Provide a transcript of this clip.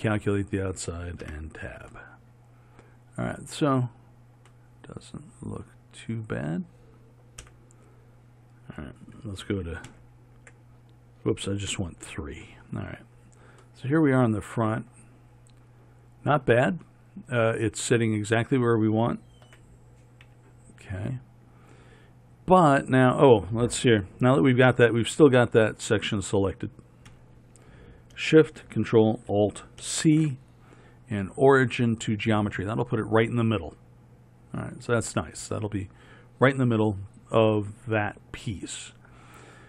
calculate the outside, and tab. Alright, so doesn't look too bad. Alright, let's go to, whoops, I just want 3. Alright, so here we are on the front. Not bad. It's sitting exactly where we want. Okay. But now, oh, let's see here. Now that we've got that, we've still got that section selected. Shift, Control, Alt, C, and Origin to Geometry. That'll put it right in the middle. All right, so that's nice. That'll be right in the middle of that piece.